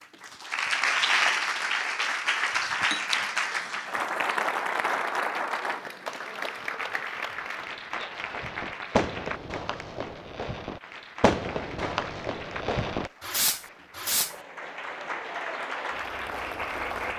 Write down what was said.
(no speech)